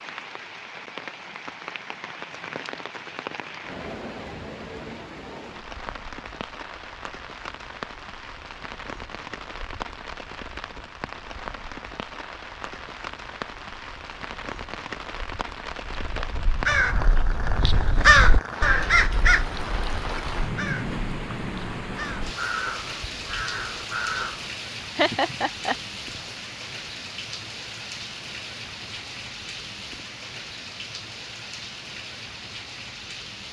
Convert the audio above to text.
(no speech)